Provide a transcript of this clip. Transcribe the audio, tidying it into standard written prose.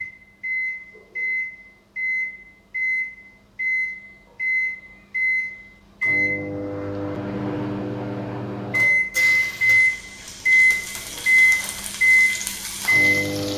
(no speech)